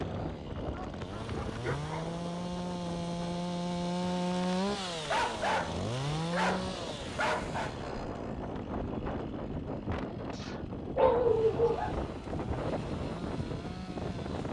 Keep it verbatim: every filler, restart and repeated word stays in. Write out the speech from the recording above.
(no speech)